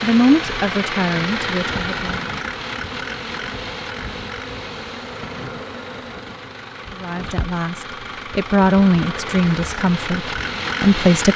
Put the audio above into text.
The moment of retiring to which I had arrived at last, it brought only extreme discomfort, and placed a